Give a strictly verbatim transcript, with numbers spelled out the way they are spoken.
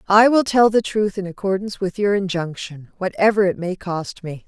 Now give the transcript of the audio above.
I will tell the truth in accordance with your injunction, whatever it may cost me.